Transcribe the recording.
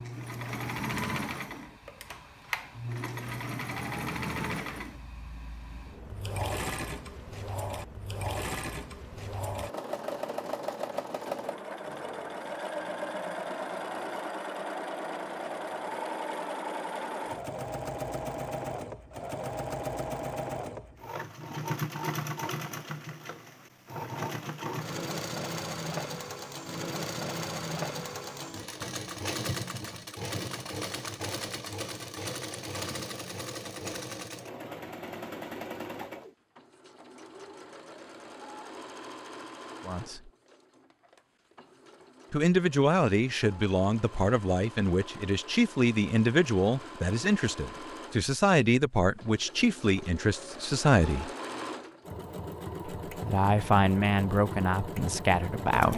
To individuality should belong the part of life in which it is chiefly the individual that is interested. To society, the part which chiefly interests society. But I find man broken up and scattered about.